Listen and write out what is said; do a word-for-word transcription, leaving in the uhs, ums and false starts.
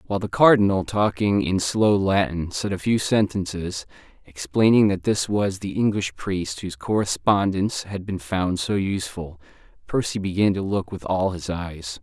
while the cardinal, talking in slow Latin, said a few sentences, explaining that this was the English priest whose correspondence had been found so useful. Percy began to look with all his eyes.